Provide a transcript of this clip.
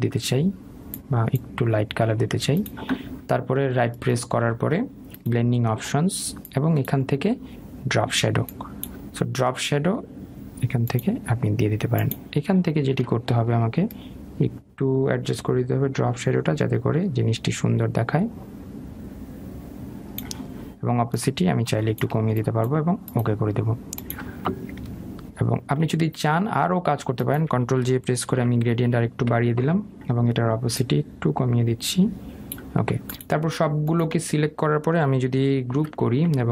দিতে চাই বা একটু লাইট কালার দিতে চাই। তারপরে রাইট প্রেস করার পরে ব্লেন্ডিং অপশনস এবং এখান থেকে drop shadow. So drop shadow এখান থেকে আপনি দিয়ে দিতে পারেন। এখান থেকে যেটি করতে হবে আমাকে একটু অ্যাডজাস্ট করে দিতে হবে ড্রপ শ্যাডোটা, যাতে করে জিনিসটি সুন্দর দেখায়, এবং অপোসিটি আমি চাইলে একটু কমিয়ে দিতে পারবো এবং ওকে করে দেব। এবং আপনি যদি চান আরও কাজ করতে পারেন, কন্ট্রোল জে প্রেস করে আমি গ্রেডিয়েন্ট আর একটু বাড়িয়ে দিলাম এবং এটার অপোসিটি একটু কমিয়ে দিচ্ছি। ওকে, তারপর সবগুলোকে সিলেক্ট করার পরে আমি যদি গ্রুপ করি এবং